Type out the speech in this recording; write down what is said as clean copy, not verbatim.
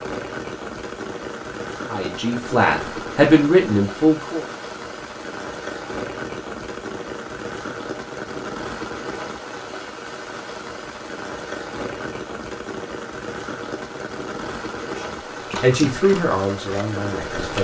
G flat had been written in full chord. And she threw her arms around my neck.